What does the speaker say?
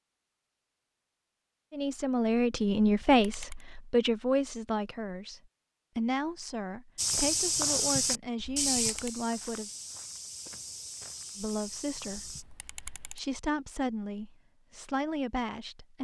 Any similarity in your face, but your voice is like hers. And now, sir, take this little orphan as you know your good wife would have beloved sister. She stopped suddenly, slightly abashed,